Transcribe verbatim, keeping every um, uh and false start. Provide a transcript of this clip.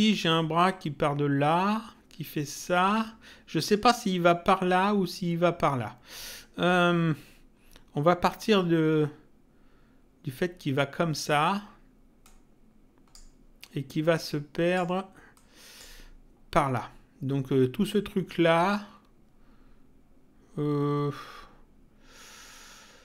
J'ai un bras qui part de là, qui fait ça. Je ne sais pas s'il va par là ou s'il va par là. Euh, on va partir de, du fait qu'il va comme ça. Et qu'il va se perdre par là. Donc euh, tout ce truc-là... Euh,